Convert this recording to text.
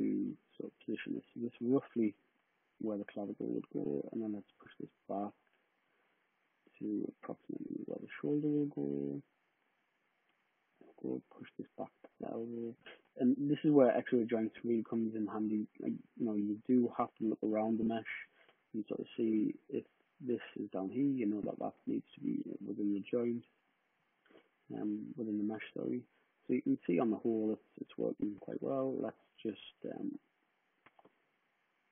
So position this roughly where the clavicle would go, and then let's push this back to approximately where the shoulder will go. We'll push this back to the elbow, and this is where X-ray joints really comes in handy. Like, you know, you do have to look around the mesh and sort of see if this is down here. You know that needs to be within the joint, within the mesh. Sorry. So you can see on the whole it's working quite well. Let's just